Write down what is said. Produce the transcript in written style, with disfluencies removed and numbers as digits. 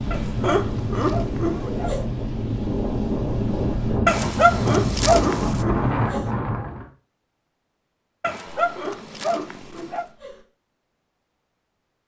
(no speech)